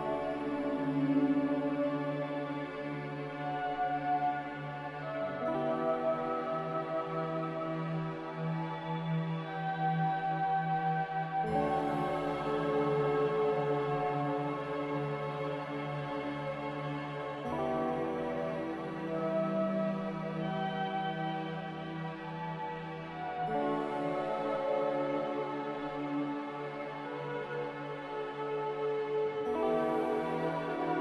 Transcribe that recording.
(no speech)